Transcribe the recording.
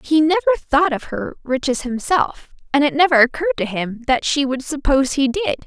He never thought of her riches himself, and it never occurred to him that she would suppose he did.